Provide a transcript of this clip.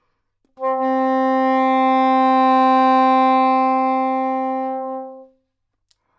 (no speech)